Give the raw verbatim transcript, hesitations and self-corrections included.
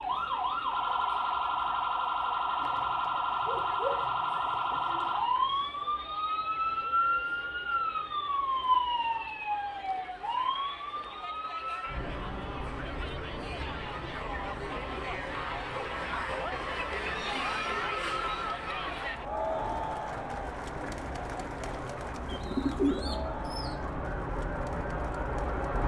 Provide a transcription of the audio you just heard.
(no speech)